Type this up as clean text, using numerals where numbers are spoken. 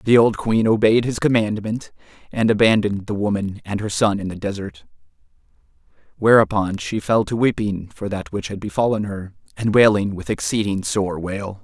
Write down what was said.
The old queen obeyed his commandment and abandoned the woman and her son in the desert. Whereupon she fell to weeping for that which had befallen her, and wailing with exceeding sore wail.